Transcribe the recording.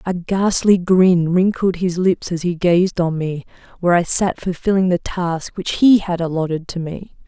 A ghastly grin wrinkled his lips as he gazed on me, where I sat fulfilling the task which he had allotted to me.